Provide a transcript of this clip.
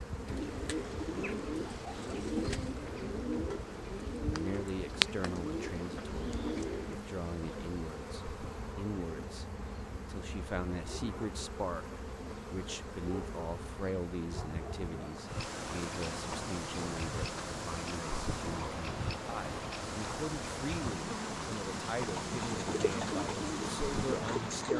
Merely external and transitory, drawing it inwards, till she found that secret spark, which, beneath all frailties and activities, made her a substantial member of the divine race of humankind. And quoted freely some of the titles given to the man by sober, unhysterical